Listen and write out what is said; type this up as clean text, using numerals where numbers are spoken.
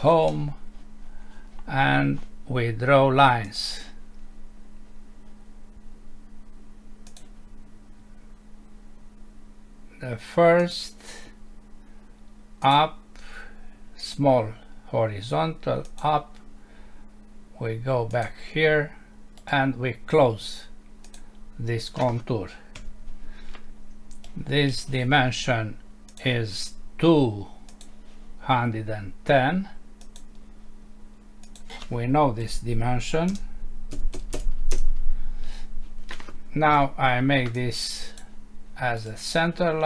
home, and we draw lines. The first up, small horizontal up, we go back here and we close this contour. This dimension is 210. We know this dimension. Now I make this as a center line.